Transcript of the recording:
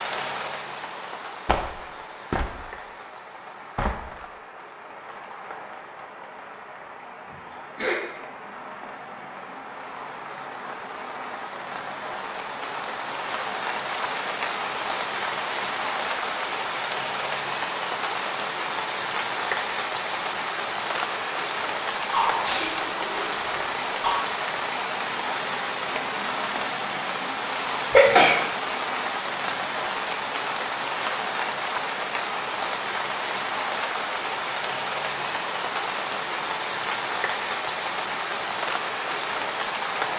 (no speech)